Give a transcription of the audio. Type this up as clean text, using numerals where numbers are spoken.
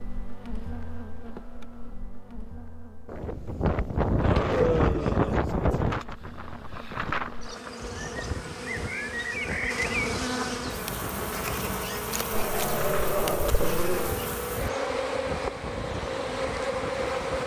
(no speech)